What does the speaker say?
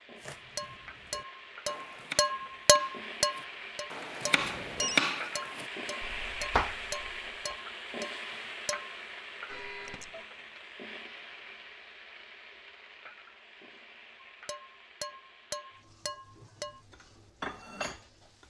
(no speech)